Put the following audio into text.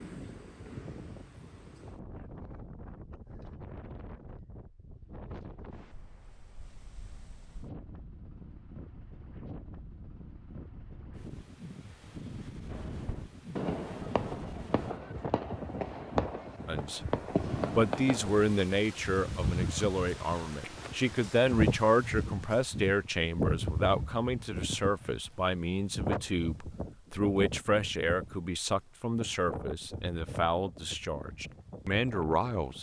But these were in the nature of an auxiliary armament. She could then recharge her compressed air chambers without coming to the surface by means of a tube through which fresh air could be sucked from the surface and the foul discharged. Commander Riles